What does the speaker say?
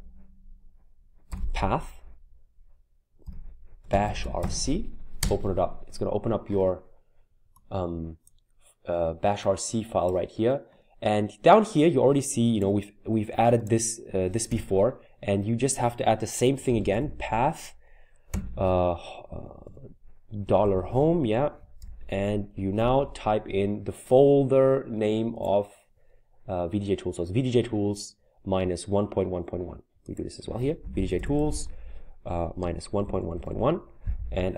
path bash rc, open it up. It's going to open up your bash rc file right here. And down here, you already see, you know, we've added this this before, and you just have to add the same thing again, path $home, yeah, and you now type in the folder name of VDJ Tools. So it's VDJ Tools minus 1.1.1. We do this as well here, VDJ Tools minus 1.1.1, and